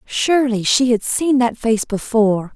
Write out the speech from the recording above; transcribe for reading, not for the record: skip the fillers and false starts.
Surely she had seen that face before.